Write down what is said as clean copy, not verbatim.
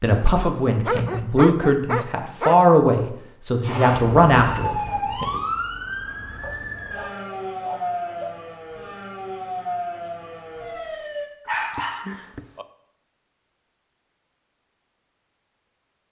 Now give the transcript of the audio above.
Then a puff of wind came and blew Curdken's hat far away, so that he had to run after it.